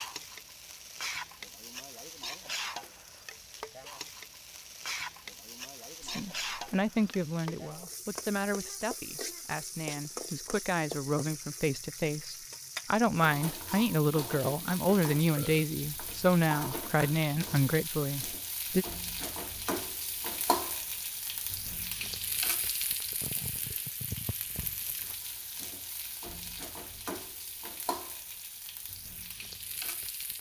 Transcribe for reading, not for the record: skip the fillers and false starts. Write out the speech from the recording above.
And I think you have learned it well. What's the matter with Steffi? Asked Nan, whose quick eyes were roving from face to face. I don't mind. I ain't a little girl. I'm older than you and Daisy. So now, cried Nan ungratefully.